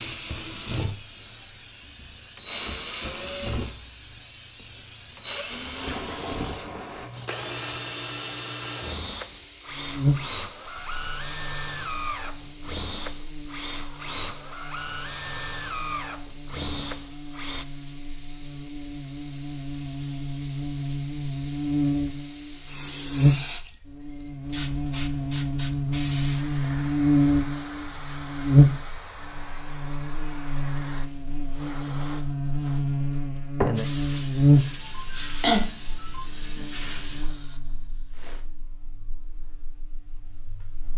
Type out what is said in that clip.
(no speech)